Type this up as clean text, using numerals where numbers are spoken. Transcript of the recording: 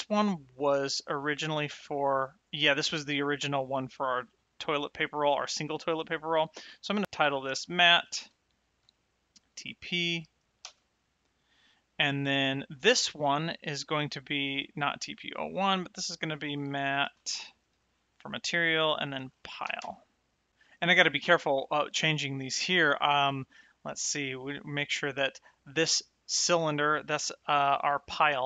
one was originally for, this was the original one for our toilet paper roll, our single toilet paper roll. So I'm going to title this Matt TP. And then this one is going to be not TP01, but this is going to be Matt for material and then pile. And I got to be careful changing these here. Let's see, we make sure that this cylinder, that's our pile.